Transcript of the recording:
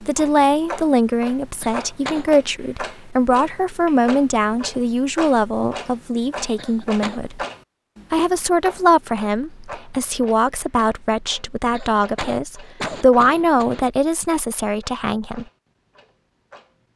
The delay, the lingering, upset even Gertrude, and brought her for a moment down to the usual level of leave-taking womanhood. I have a sort of love for him, as he walks about wretched with that dog of his, though I know that it is necessary to hang him.